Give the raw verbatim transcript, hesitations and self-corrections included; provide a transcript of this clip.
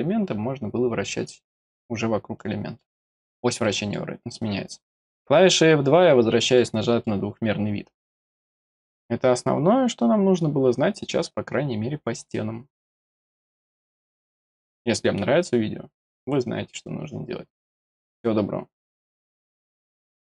элемента можно было вращать уже вокруг элемента. Ось вращения сменяется. Клавишей эф два я возвращаюсь назад на двухмерный вид. Это основное, что нам нужно было знать сейчас, по крайней мере, по стенам. Если вам нравится видео, вы знаете, что нужно делать. Всего доброго.